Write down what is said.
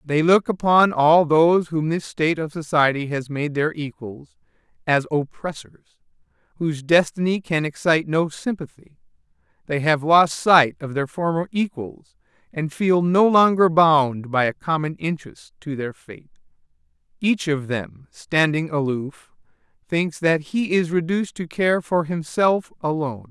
They look upon all those whom this state of society has made their equals as oppressors, whose destiny can excite no sympathy. They have lost sight of their former equals and feel no longer bound by a common interest to their fate. Each of them, standing aloof, thinks that he is reduced to care for himself alone.